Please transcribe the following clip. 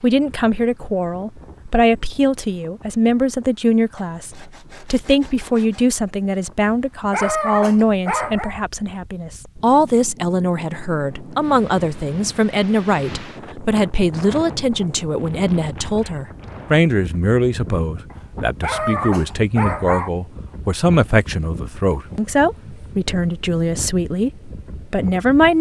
We didn't come here to quarrel, but I appeal to you, as members of the junior class, to think before you do something that is bound to cause us all annoyance and perhaps unhappiness." All this Eleanor had heard, among other things, from Edna Wright, but had paid little attention to it when Edna had told her. Strangers merely supposed that the speaker was taking a gargle or some affection of the throat. "Think so?" returned Julia sweetly. "But never mind